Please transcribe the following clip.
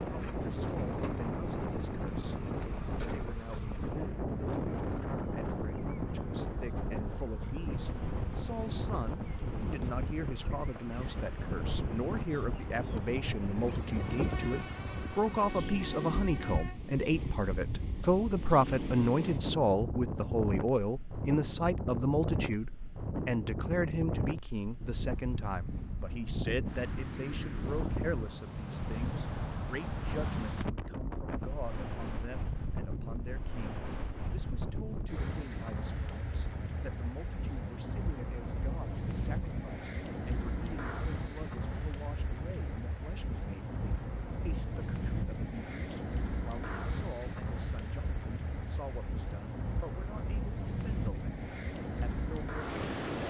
After the storm, they used this curse. The city would now be invaded. The carpet for it, which was thick and full of fleas. Saul's son, he did not hear his father denounce that curse, nor hear of the approbation the multitude gave to it, broke off a piece of a honeycomb, and ate part of it. So the prophet anointed Saul with the holy oil in the sight of the multitude, and declared him to be king the second time. But he said that if they should grow careless of these things, great judgments would come from God upon them and upon their king. This was told to the king by the scribes, that the multitude were sinning against God to the sacrifice, and for eating until the blood was well washed away, and the flesh was made clean. Haste the country of the Hebrews, while King Saul and his son Jonathan saw what was done, but were not able to defend the land, having no more to say